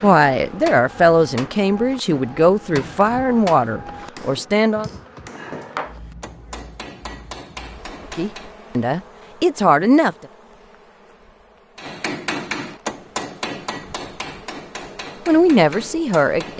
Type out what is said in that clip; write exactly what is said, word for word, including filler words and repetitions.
Why, there are fellows in Cambridge who would go through fire and water, or stand on... And, uh, it's hard enough to... When we never see her again.